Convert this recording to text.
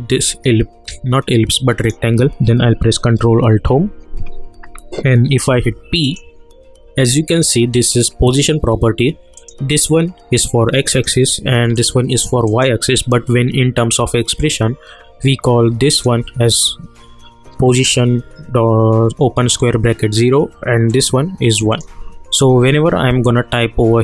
this rectangle, then I'll press Ctrl Alt Home, and if I hit P, as you can see, this is position property. This one is for x-axis and this one is for y-axis, but when in terms of expression we call this one as position open square bracket 0 and this one is 1. So whenever I'm gonna type over